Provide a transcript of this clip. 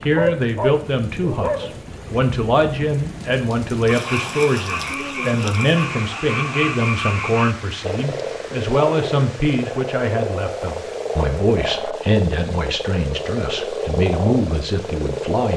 Here they built them 2 huts, one to lodge in and one to lay up their stores in. And the men from Spain gave them some corn for seed, as well as some peas which I had left them. My voice and at my strange dress had made a move as if they would fly